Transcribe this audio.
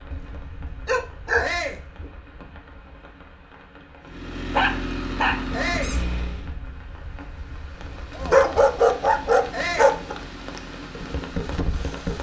Hey! Hey! Oh. Hey!